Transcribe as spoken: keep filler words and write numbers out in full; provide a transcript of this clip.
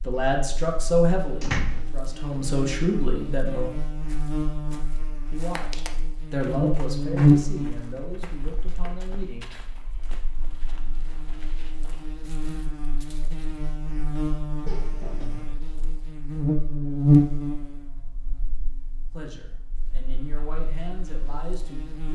The lad struck so heavily, thrust home so shrewdly, that oh, he watched. Their love was fair to see, and those who looked upon their meeting pleasure, and in your white hands it lies to